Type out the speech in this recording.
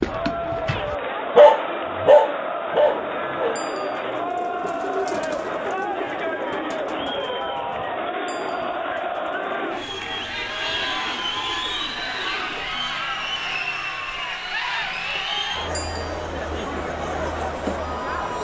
(no speech)